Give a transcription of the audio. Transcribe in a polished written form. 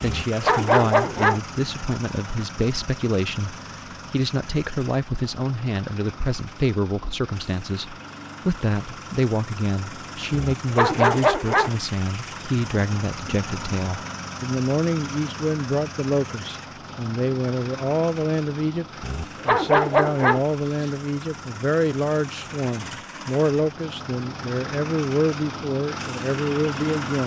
Then she asked him why, in the disappointment of his base speculation, he does not take her life with his own hand under the present favourable circumstances. With that they walk again, she making those angry spurts in the sand, he dragging that dejected tail. In the morning the east wind brought the locusts, and they went over all the land of Egypt, and settled down in all the land of Egypt, a very large swarm, more locusts than there ever were before, or ever will be again.